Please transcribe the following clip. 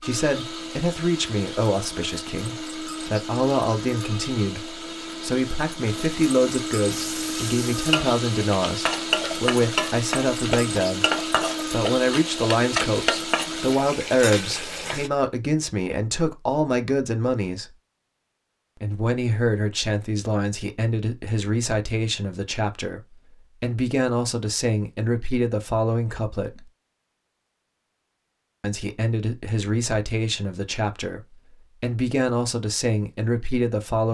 She said, "It hath reached me, O auspicious king, that Ala al-Din continued, so he packed me 50 loads of goods and gave me 10,000 dinars, wherewith I set out for Baghdad. But when I reached the Lion's Copse, the wild Arabs came out against me and took all my goods and monies." And when he heard her chant these lines, he ended his recitation of the chapter, and began also to sing, and repeated the following couplet. And he ended his recitation of the chapter, and began also to sing, and repeated the following